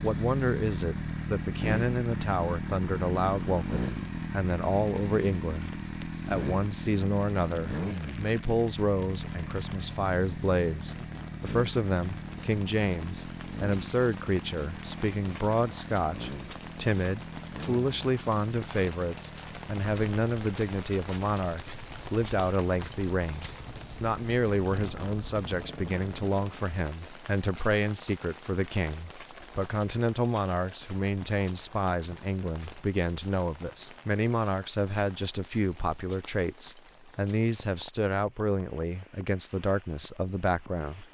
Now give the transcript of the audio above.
What wonder is it that the cannon in the tower thundered a loud welcome, and that all over England, at one season or another, maypoles rose and Christmas fires blazed? The first of them, King James, an absurd creature, speaking broad Scotch, timid, foolishly fond of favorites, and having none of the dignity of a monarch, lived out a lengthy reign. Not merely were his own subjects beginning to long for him, and to pray in secret for the king, but continental monarchs who maintained spies in England began to know of this. Many monarchs have had just a few popular traits, and these have stood out brilliantly against the darkness of the background.